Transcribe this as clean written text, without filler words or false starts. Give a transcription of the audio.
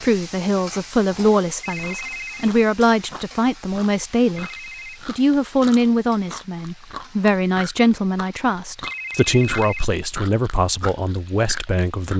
True, the hills are full of lawless fellows, and we are obliged to fight them almost daily. But you have fallen in with honest men, very nice gentlemen, I trust." The teams were all placed, whenever possible, on the west bank of the